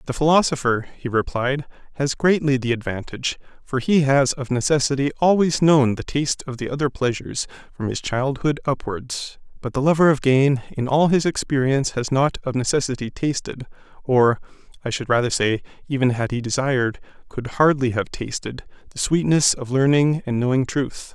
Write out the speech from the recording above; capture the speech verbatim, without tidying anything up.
"The philosopher," he replied, "has greatly the advantage, for he has of necessity always known the taste of the other pleasures from his childhood upwards. But the lover of gain, in all his experience, has not of necessity tasted, or, I should rather say, even had he desired, could hardly have tasted, the sweetness of learning and knowing truth.